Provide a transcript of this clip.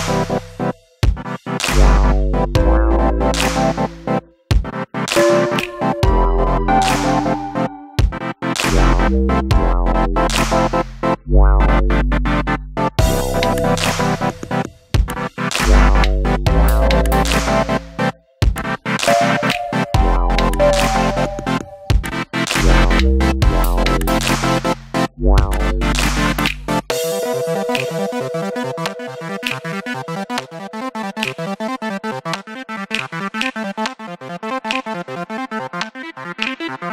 (no speech)